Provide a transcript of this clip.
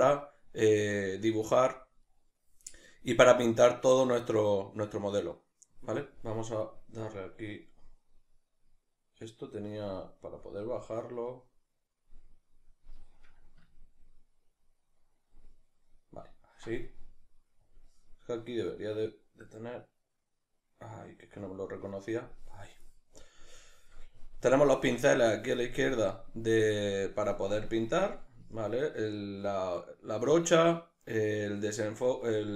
para dibujar y para pintar todo nuestro modelo, ¿vale? Vamos a darle aquí. Esto tenía para poder bajarlo. Vale, así. Es que aquí debería de tener... Ay, que es que no me lo reconocía. Ay. Tenemos los pinceles aquí a la izquierda para poder pintar, ¿vale? La brocha, el desenfoque,